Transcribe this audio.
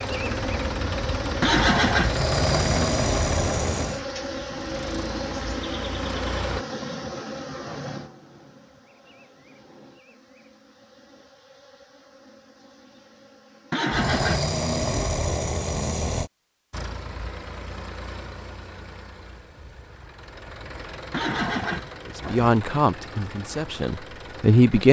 It's beyond Comte in conception that he began